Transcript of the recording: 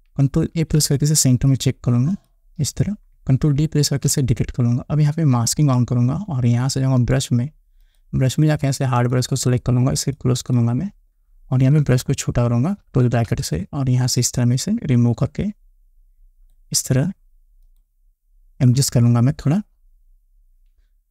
Ctrl+A press करके से centre में चेक करूँगा इस तरह, Ctrl+D प्रेस करके से डिलीट करूँगा। अब यहाँ पे मास्किंग ऑन करूँगा और यहाँ से जाऊँगा ब्रश में जाके यहाँ से हार्ड ब्रश को सिलेक्ट करूँगा, इसे क्लोज करूँगा मैं और यहाँ पे ब्रश को छोटा करूँगा टूल ब्रैकेट से और यहाँ से इस तरह में इसे रिमूव करके इस तरह एडजस्ट करूँगा मैं थोड़ा।